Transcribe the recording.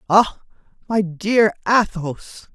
Ah, my dear Athos!